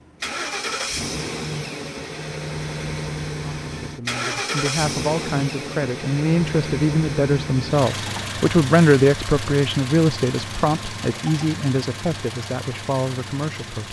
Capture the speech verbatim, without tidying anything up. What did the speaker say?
On behalf of all kinds of credit and in the interest of even the debtors themselves, which would render the expropriation of real estate as prompt, as easy, and as effective as that which follows a commercial purchase.